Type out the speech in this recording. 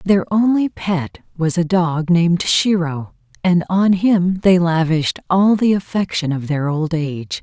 Their only pet was a dog named Shiro, and on him they lavished all the affection of their old age.